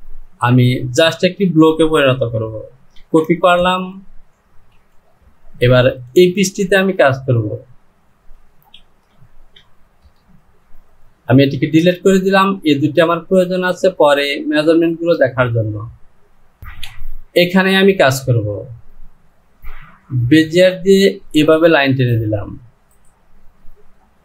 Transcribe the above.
আমি জাস্ট একটি ব্লকে পরিণত করব। কপি করলাম, এবার এই পৃষ্ঠটিতে আমি কাজ করব। আমি এটিকে ডিলিট করে দিলাম। এই দুটি আমার প্রয়োজন আছে পরে মেজারমেন্টগুলো দেখার জন্য। এখানে আমি কাজ করব, বেজিয়ার দিয়ে এভাবে লাইন টেনে দিলাম।